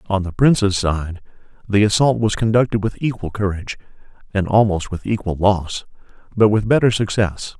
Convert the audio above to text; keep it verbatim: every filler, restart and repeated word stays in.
On the prince's side, the assault was conducted with equal courage, and almost with equal loss, but with better success.